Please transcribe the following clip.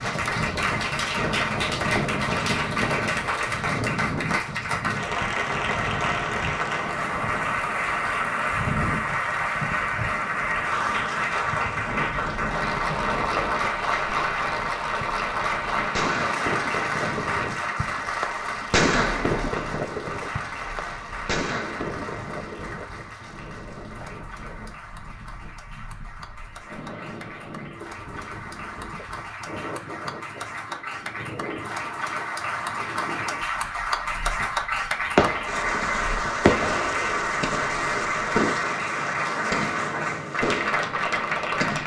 (no speech)